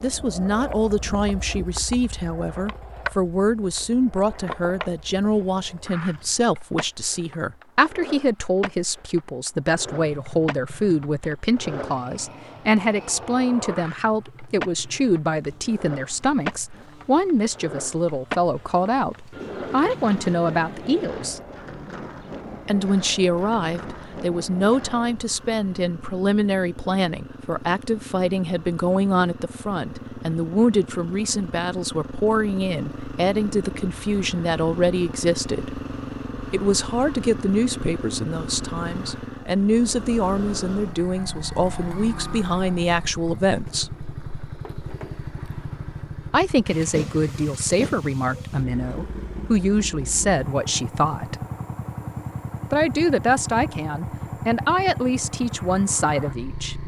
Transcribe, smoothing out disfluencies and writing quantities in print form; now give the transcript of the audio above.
This was not all the triumph she received, however, for word was soon brought to her that General Washington himself wished to see her. After he had told his pupils the best way to hold their food with their pinching claws, and had explained to them how it was chewed by the teeth in their stomachs, one mischievous little fellow called out, "I want to know about the eels." And when she arrived, there was no time to spend in preliminary planning, for active fighting had been going on at the front, and the wounded from recent battles were pouring in, adding to the confusion that already existed. It was hard to get the newspapers in those times, and news of the armies and their doings was often weeks behind the actual events. "I think it is a good deal safer," remarked a minnow, who usually said what she thought. "But I do the best I can, and I at least teach one side of each.